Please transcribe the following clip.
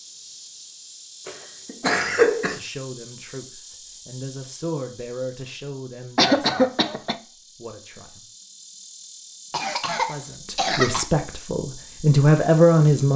to show them truth, and as a sword bearer to show them justice. What a triumph! Pleasant, respectful, and to have ever on his